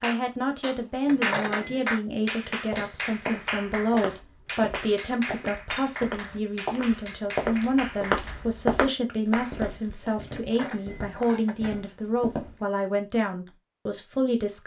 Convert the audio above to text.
I had not yet abandoned the idea of being able to get up something from below, but the attempt could not possibly be resumed until some one of them was sufficiently master of himself to aid me by holding the end of the rope while I went down. It was fully discovered